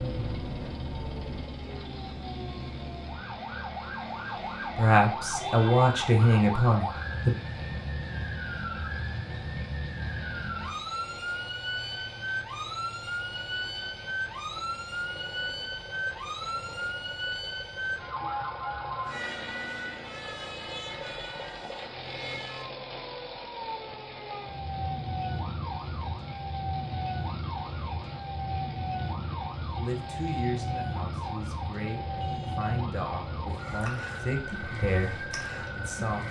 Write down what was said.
Perhaps a watch to hang upon the... Lived 2 years in the house. He was a great, fine dog with long, thick hair and soft